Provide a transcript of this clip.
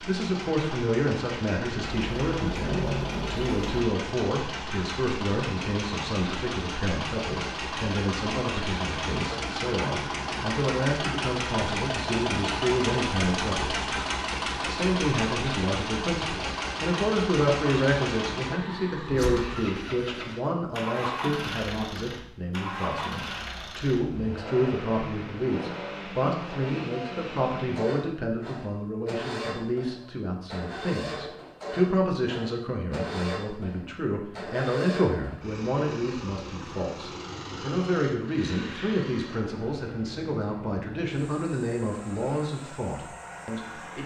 This is of course familiar in such matters as teaching arithmetic. 20204 is first learned in case of some particular parent couple, and then in some other particular case, and so on, until at last it becomes possible to see that it is true of any parent couple. The same thing happens with logical principles. In accordance with our prerequisites, we have to see the theory of truth, which 1 allows truth to have an opposite, namely falsehood. 2 makes truth a property of beliefs. But 3 makes it a property wholly dependent upon the relation of beliefs to outside things. 2 propositions are coherent when both may be true, and are incoherent when one at least must be false. For no very good reason, 3 of these principles have been singled out by tradition under the name of laws of thought.